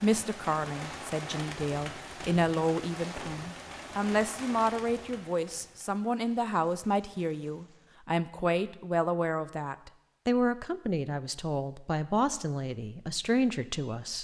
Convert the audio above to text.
"Mr. Carling," said Jimmy Dale in a low, even tone, "unless you moderate your voice, someone in the house might hear you. I am quite well aware of that." They were accompanied, I was told, by a Boston lady, a stranger to us.